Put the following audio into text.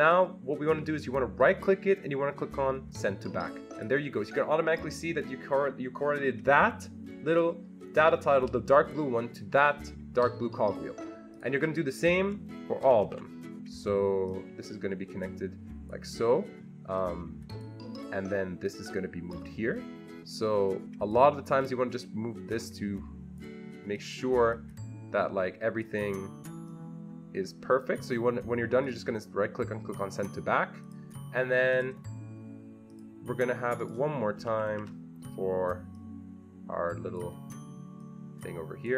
Now what we want to do is you want to right click it and you want to click on send to back. And there you go. So you can automatically see that you correlated that little data title, the dark blue one, to that dark blue cogwheel. And you're going to do the same for all of them. So this is going to be connected like so. And then this is going to be moved here. So a lot of the times you want to just move this to make sure that like everything is perfect. So you want, when you're done, you're just going to right click and click on send to back. And then we're going to have it one more time for our little thing over here.